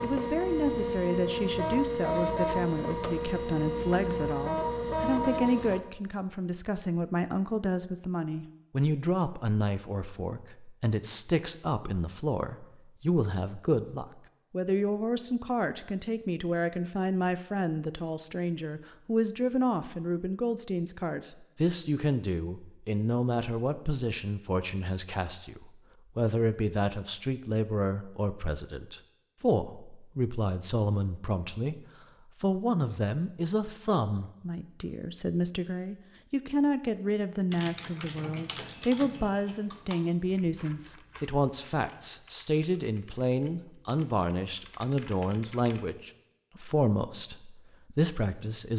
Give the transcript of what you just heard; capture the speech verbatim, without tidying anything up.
It was very necessary that she should do so if the family was to be kept on its legs at all. I don't think any good can come from discussing what my uncle does with the money. When you drop a knife or fork, and it sticks up in the floor, you will have good luck. Whether your horse and cart can take me to where I can find my friend, the tall stranger, who was driven off in Reuben Goldstein's cart. This you can do in no matter what position fortune has cast you, whether it be that of street laborer or president. For, replied Solomon promptly, for one of them is a thumb. My dear, said Mister Grey, you cannot get rid of the gnats of the world. They will buzz and sting and be a nuisance. It wants facts stated in plain, unvarnished, unadorned language. Foremost, this practice is